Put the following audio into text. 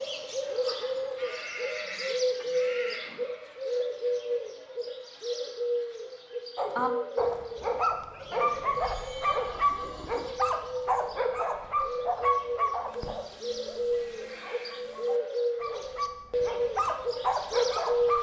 Uh,